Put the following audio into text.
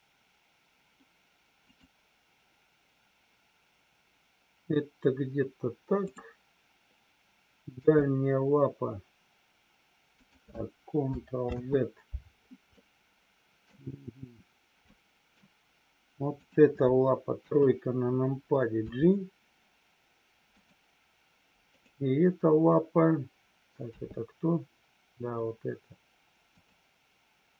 Это где-то так. Дальняя лапа. Ctrl-Z. Вот эта лапа, тройка на нампаде G. И эта лапа. Так, это кто? Да, вот это.